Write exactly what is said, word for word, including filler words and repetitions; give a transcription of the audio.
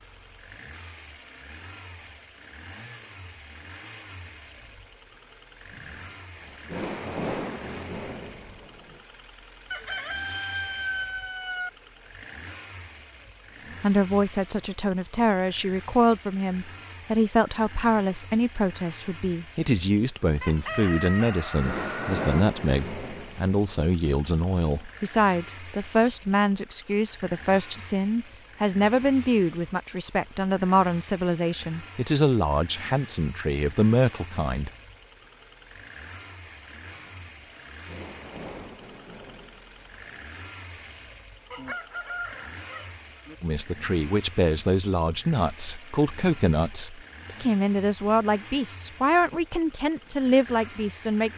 And her voice had such a tone of terror as she recoiled from him that he felt how powerless any protest would be. It is used both in food and medicine, as the nutmeg, and also yields an oil. Besides, the first man's excuse for the first sin has never been viewed with much respect under the modern civilization. It is a large, handsome tree of the myrtle kind. Is the tree which bears those large nuts, called coconuts. We came into this world like beasts. Why aren't we content to live like beasts and make